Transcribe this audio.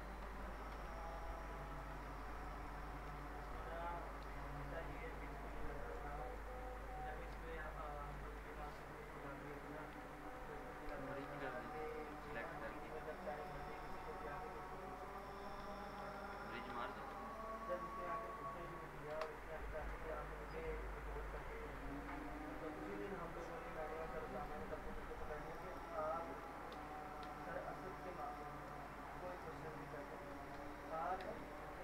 (no speech)